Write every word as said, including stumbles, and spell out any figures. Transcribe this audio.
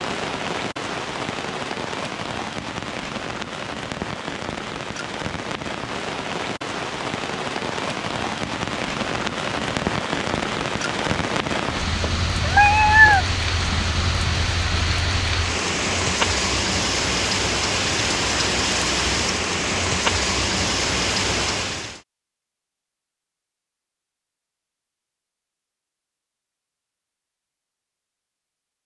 (no speech)